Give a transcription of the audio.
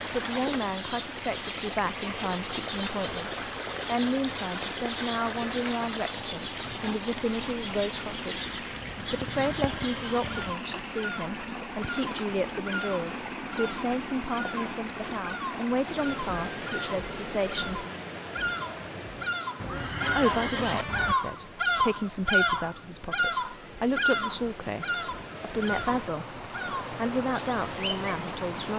but the young man quite expected to be back in time to keep the appointment, and meantime he spent an hour wandering around Rexton in the vicinity of Rose Cottage, but afraid lest Mrs. Octagon should see him and keep Juliet within doors, he abstained from passing in front of the house and waited on the path which led to the station. "Oh, by the way," he said, taking some papers out of his pocket, "I looked up the Saul case. Often met Basil," and without doubt the young man had told his mother.